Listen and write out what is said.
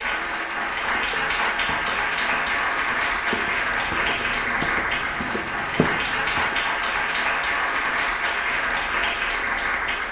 (no speech)